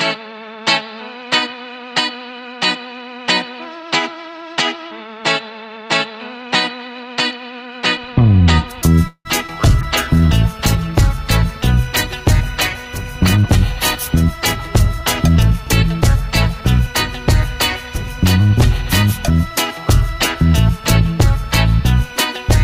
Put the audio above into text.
(no speech)